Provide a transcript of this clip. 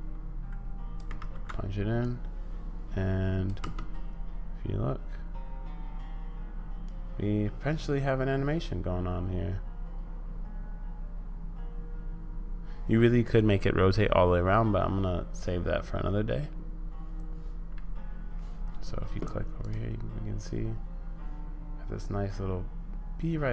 Punch it in, and if you look, we potentially have an animation going on here. You really could make it rotate all the way around, but I'm gonna save that for another day. So if you click over here, you can see this nice little bee right